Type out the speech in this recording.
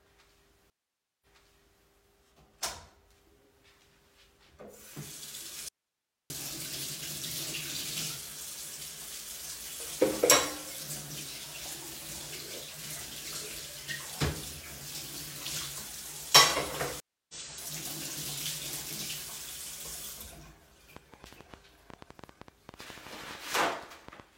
(no speech)